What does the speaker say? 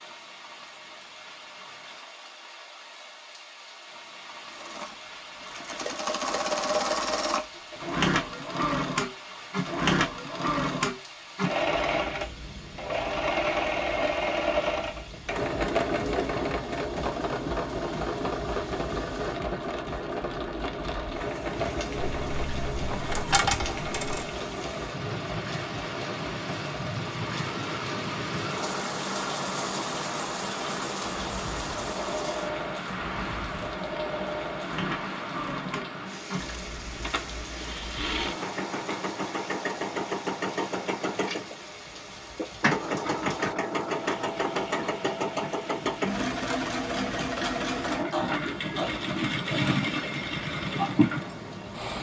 (no speech)